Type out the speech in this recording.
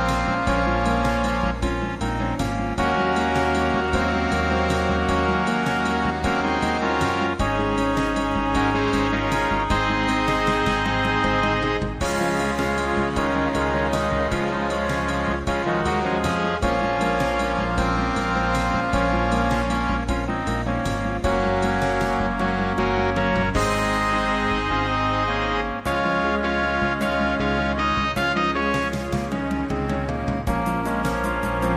(no speech)